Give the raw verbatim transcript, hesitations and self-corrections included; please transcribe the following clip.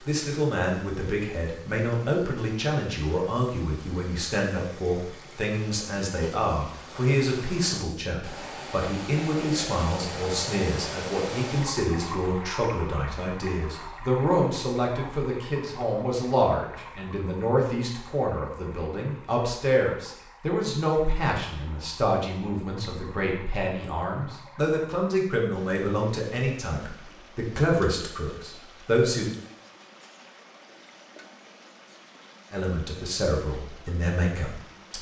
This little man with the big head may not openly challenge you or argue with you when you stand up for things as they are, for he is a peaceable chap, but he inwardly smiles or sneers at what he considers your troglodyte ideas. The room selected for the kids' home was large, and in the northeast corner of the building, upstairs. There was no passion in the stodgy movements of the great paddy arms. Though the clumsy criminal may belong to any type, the cleverest crooks, those who element of the cerebral in their makeup,